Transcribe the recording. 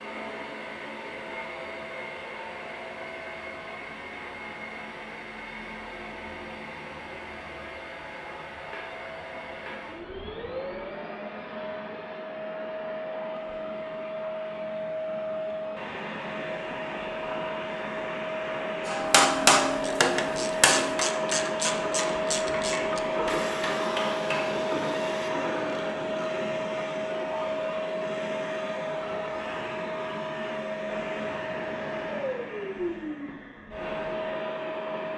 (no speech)